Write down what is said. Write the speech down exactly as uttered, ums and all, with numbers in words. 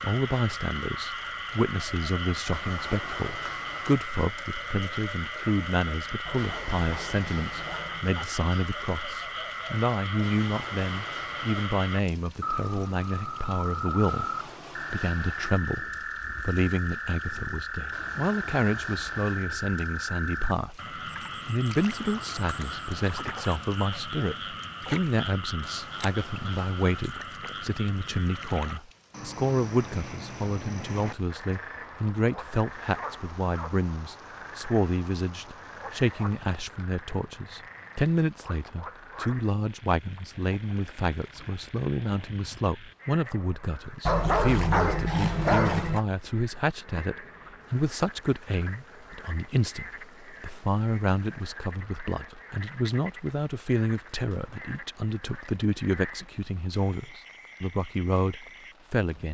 All the bystanders, witnesses of this shocking spectacle, good folk with primitive and crude manners but full of pious sentiments, made the sign of the cross, and I, who knew not then, even by name, of the terrible magnetic power of the will, began to tremble, believing that Agatha was dead. While the carriage was slowly ascending the sandy path, an invincible sadness possessed itself of my spirit. During their absence, Agatha and I waited, sitting in the chimney corner. A score of woodcutters followed him tumultuously, in great felt hats with wide brims, swarthy-visaged, shaking the ash from their torches. Ten minutes later, two large wagons laden with faggots were slowly mounting the slope. One of the woodcutters, fearing lest it leap clear of the fire, threw his hatchet at it, and with such good aim that on the instant the fire around it was covered with blood, and it was not without a feeling of terror that each undertook the duty of executing his orders. The rocky road fell again